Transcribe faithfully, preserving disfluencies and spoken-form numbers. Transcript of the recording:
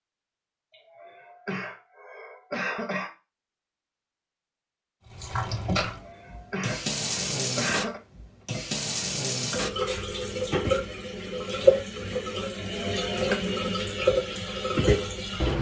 (no speech)